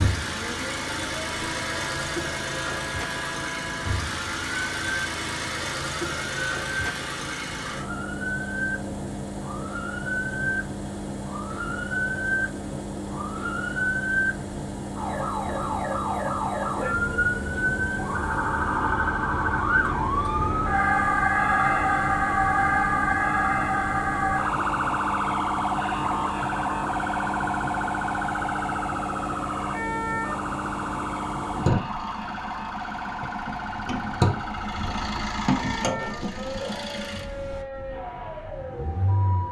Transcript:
(no speech)